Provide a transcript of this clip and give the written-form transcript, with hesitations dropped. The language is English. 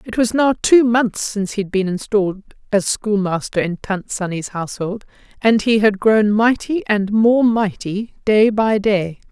It was now 2 months since he'd been installed as schoolmaster in Tant Sunny's household, and he had grown mighty and more mighty day by day.